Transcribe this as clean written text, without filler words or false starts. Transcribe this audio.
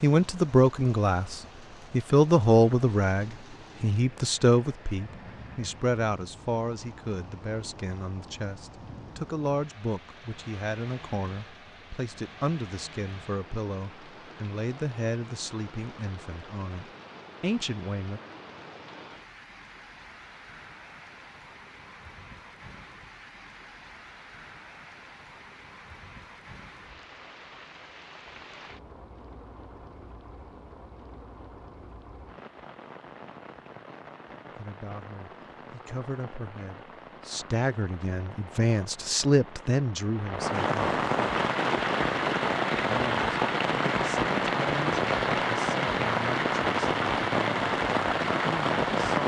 He went to the broken glass. He filled the hole with a rag. He heaped the stove with peat. He spread out as far as he could the bearskin on the chest, took a large book which he had in a corner, placed it under the skin for a pillow, and laid the head of the sleeping infant on it. Ancient Weymouth. About her. He covered up her head, staggered again, advanced, slipped, then drew himself up.